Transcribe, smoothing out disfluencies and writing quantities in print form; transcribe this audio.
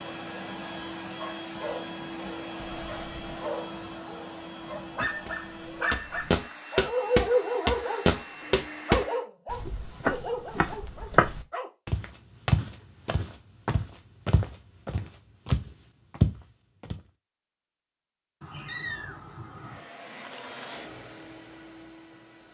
(no speech)